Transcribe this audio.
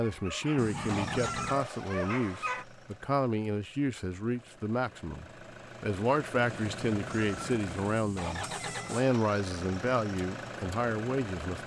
This machinery can be kept constantly in use. Economy in its use has reached the maximum. As large factories tend to create cities around them, land rises in value and higher wages must